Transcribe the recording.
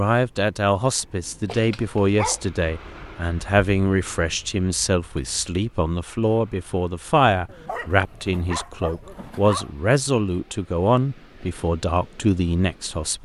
Arrived at our hospice the day before yesterday, and having refreshed himself with sleep on the floor before the fire, wrapped in his cloak, was resolute to go on before dark to the next hospice.